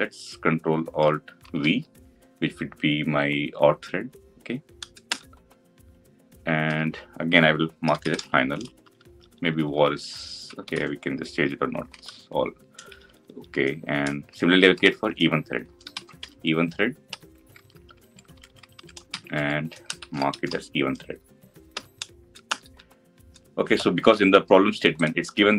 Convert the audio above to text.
let's Control Alt V, which would be my auth thread. Okay, and again I will mark it as final. Maybe was okay, we can just change it or not. It's all okay. And similarly I will create for event thread and mark it as event thread. Okay, so because in the problem statement it's given